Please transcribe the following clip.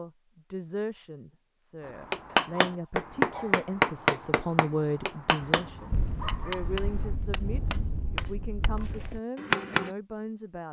desertion, sir, laying a particular emphasis upon the word desertion. We're willing to submit if we can come to terms, no bones about